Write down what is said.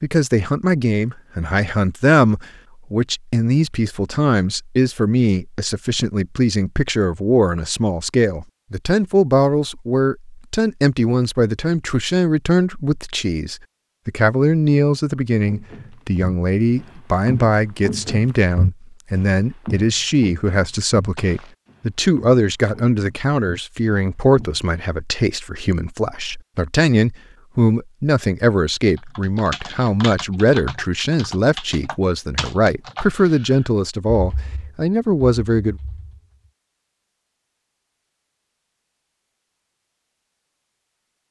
because they hunt my game and I hunt them, which in these peaceful times is for me a sufficiently pleasing picture of war on a small scale. The 10 full bottles were 10 empty ones by the time Truchen returned with the cheese. The cavalier kneels at the beginning, the young lady by and by gets tamed down, and then it is she who has to supplicate. The 2 others got under the counters, fearing Porthos might have a taste for human flesh. D'Artagnan, whom nothing ever escaped, remarked how much redder Truchen's left cheek was than her right. Prefer the gentlest of all. I never was a very good